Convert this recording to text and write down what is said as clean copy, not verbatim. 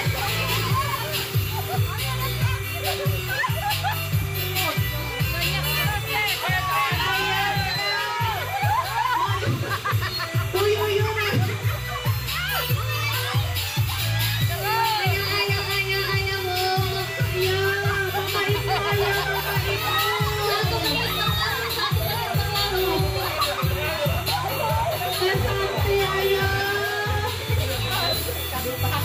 (no speech)